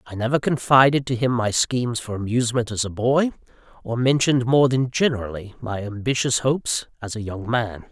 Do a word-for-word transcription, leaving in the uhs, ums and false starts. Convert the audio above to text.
I never confided to him my schemes for amusement as a boy, or mentioned more than generally my ambitious hopes as a young man.